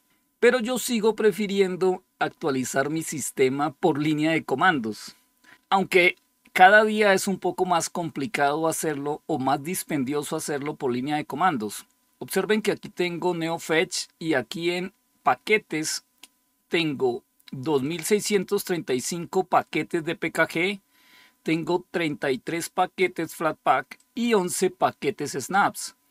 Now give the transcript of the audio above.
Pero yo sigo prefiriendo actualizar mi sistema por línea de comandos. Aunque cada día es un poco más complicado hacerlo o más dispendioso hacerlo por línea de comandos. Observen que aquí tengo NeoFetch y aquí en paquetes tengo 2635 paquetes de PKG, tengo 33 paquetes Flatpak y 11 paquetes Snaps.